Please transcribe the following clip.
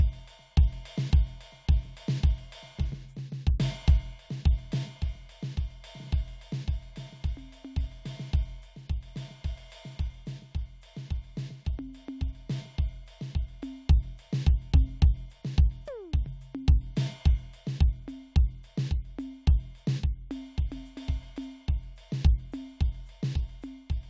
(no speech)